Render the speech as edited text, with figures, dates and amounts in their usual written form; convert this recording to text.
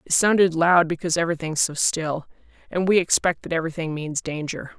It sounded loud because everything's so still, and we expect that everything means danger.